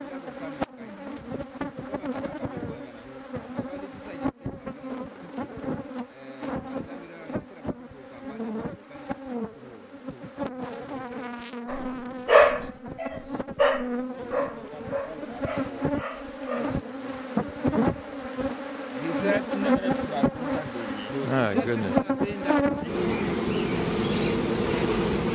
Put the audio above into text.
D'accord, kaay ma demal ci baat Amérique booy nga naan allez-y, ça y est, merci. Les amis ancora più poco, ma ne dico, kana He said, My goodness.